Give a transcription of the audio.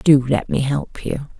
Do let me help you.